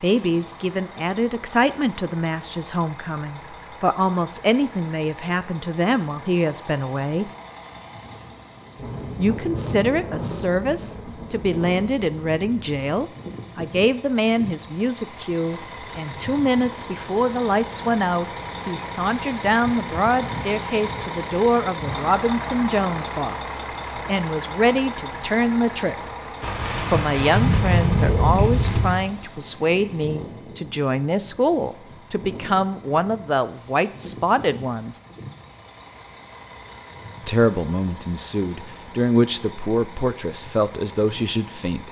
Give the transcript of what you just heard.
Babies give an added excitement to the master's homecoming, for almost anything may have happened to them while he has been away. You consider it a service to be landed in Reading jail? I gave the man his music cue, and 2 minutes before the lights went out, he sauntered down the broad staircase to the door of the Robinson Jones box, and was ready to turn the trick. For my young friends are always trying to persuade me to join their school, to become one of the white-spotted ones. A terrible moment ensued, during which the poor portress felt as though she should faint.